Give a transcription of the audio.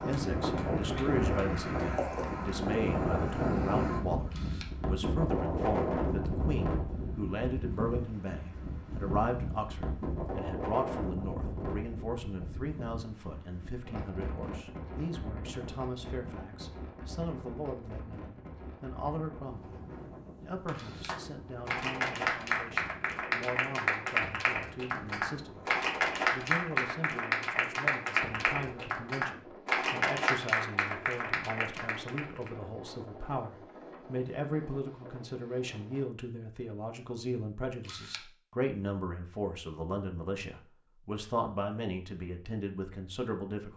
Essex, discouraged by this attack, and dismayed by the total rout of Waller, was further informed that the Queen, who landed in Burlington Bay, had arrived at Oxford, and had brought from the north a reinforcement of 3,000 foot and 1,500 horse. These were Sir Thomas Fairfax, son of the lord of that name, and Oliver Cromwell. The upper house sent down men of accommodation, more moderate tribes to and insisted. The General Assembly, which was met at the same time with the Convention, and exercising an authority almost absolute over the whole civil power, made every political consideration yield to their theological zeal and prejudices. Great number and force of the London militia was thought by many to be attended with considerable difficulty.